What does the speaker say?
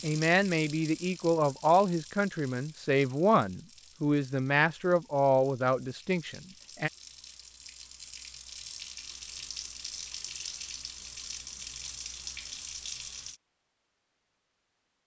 A man may be the equal of all his countrymen save one, who is the master of all without distinction,